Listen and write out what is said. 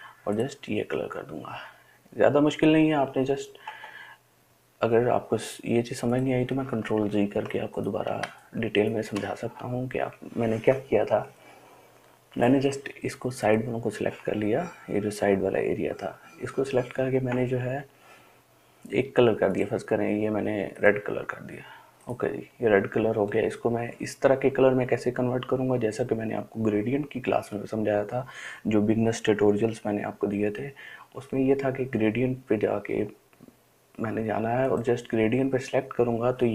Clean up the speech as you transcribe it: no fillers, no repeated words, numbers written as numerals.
और जस्ट ये कलर कर दूंगा। ज़्यादा मुश्किल नहीं है, आपने जस्ट अगर आपको ये चीज़ समझ नहीं आई तो मैं Ctrl+G करके आपको दोबारा डिटेल में समझा सकता हूँ कि मैंने क्या किया था। मैंने जस्ट इसको साइड दोनों को सिलेक्ट कर लिया, ये जो साइड वाला एरिया था इसको सिलेक्ट करके मैंने जो है एक कलर कर दिया। फर्स्ट करें ये मैंने रेड कलर कर दिया। ओके जी, ये रेड कलर हो गया। इसको मैं इस तरह के कलर में कैसे कन्वर्ट करूँगा, जैसा कि मैंने आपको ग्रेडियंट की क्लास में समझाया था, जो बिगनर्स ट्यूटोरियल्स मैंने आपको दिए थे, उसमें ये था कि ग्रेडियंट पे जाके मैंने जाना है और जस्ट ग्रेडियंट पे सिलेक्ट करूँगा तो